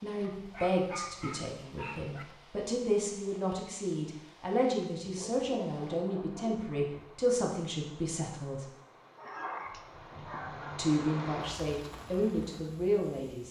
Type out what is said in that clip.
Larry begged to be taken with him, but to this he would not accede, alleging that his sojourn would only be temporary till something should be settled. To being vouchsafed only to the real ladies